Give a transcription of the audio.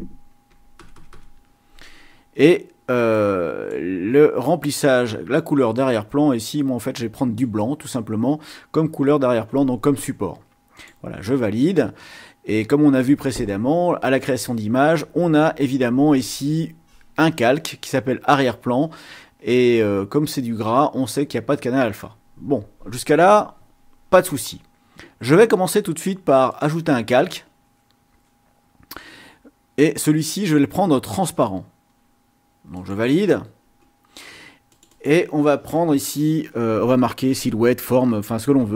Et le remplissage, la couleur d'arrière-plan, ici, moi en fait je vais prendre du blanc tout simplement comme couleur d'arrière-plan, donc comme support. Voilà, je valide. Et comme on a vu précédemment, à la création d'image, on a évidemment ici un calque qui s'appelle arrière-plan. Et comme c'est du gras, on sait qu'il n'y a pas de canal alpha. Bon, jusqu'à là, pas de souci. Je vais commencer tout de suite par ajouter un calque. Et celui-ci, je vais le prendre transparent. Donc je valide. Et on va prendre ici, on va marquer silhouette, forme, enfin ce que l'on veut.